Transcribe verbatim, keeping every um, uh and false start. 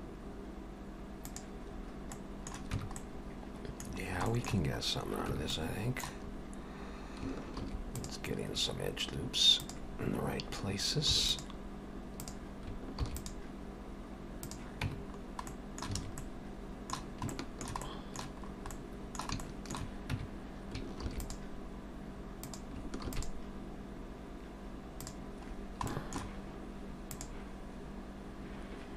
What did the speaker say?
Yeah, we can get something out of this, I think. Let's get in some edge loops in the right places.